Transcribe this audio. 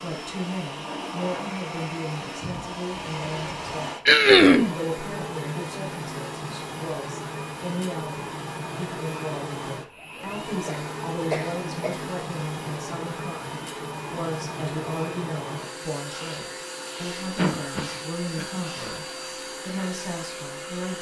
Like 2 men, Norton had been dealing extensively in lands of talk, though apparently under circumstances was, in reality, deeply involved in it. Althusser, although his wife's most threatening and silent crime, was, as we already know, born slave. Their contemporaries, William the Conqueror, could not establish